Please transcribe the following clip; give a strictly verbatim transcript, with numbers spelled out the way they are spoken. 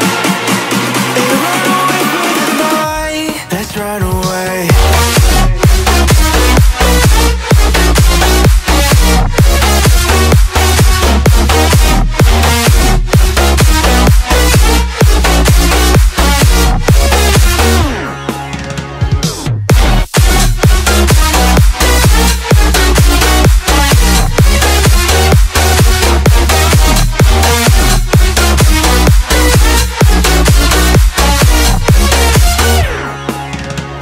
(no speech)